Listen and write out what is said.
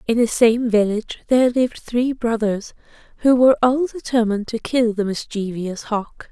In the same village there lived 3 brothers, who were all determined to kill the mischievous hawk.